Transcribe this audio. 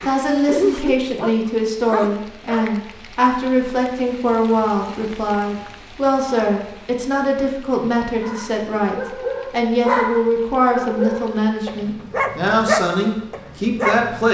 Cousin listened patiently to his story, and, after reflecting for a while, replied, "Well, sir, it's not a difficult matter to set right, and yet it will require some little management." "Now, sonny, keep that place.